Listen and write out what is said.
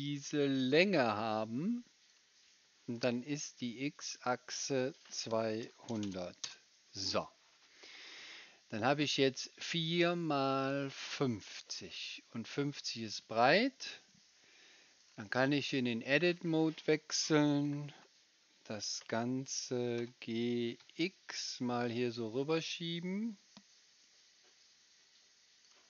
diese Länge haben, dann ist die x-Achse 200. So, dann habe ich jetzt 4 mal 50 und 50 ist breit. Dann kann ich in den Edit-Mode wechseln, das ganze gx mal hier so rüberschieben.